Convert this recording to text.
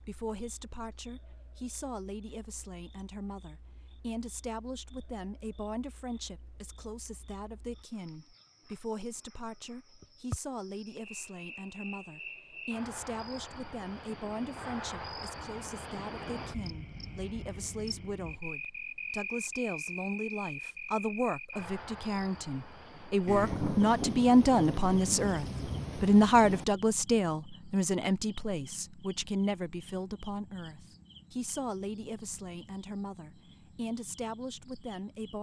Before his departure, he saw Lady Eversley and her mother, and established with them a bond of friendship as close as that of their kin. Before his departure, he saw Lady Eversley and her mother, and established with them a bond of friendship as close as that of their kin. Lady Eversley's widowhood. Douglas Dale's lonely life are the work of Victor Carrington, a work not to be undone upon this earth, but in the heart of Douglas Dale there is an empty place which can never be filled upon earth. He saw Lady Eversley and her mother, and established with them a bond